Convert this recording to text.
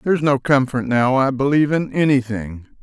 There's no comfort now, I believe, in anything.